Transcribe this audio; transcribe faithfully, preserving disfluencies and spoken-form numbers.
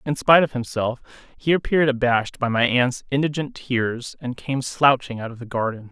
In spite of himself, he appeared abashed by my aunt's indigent tears and came slouching out of the garden.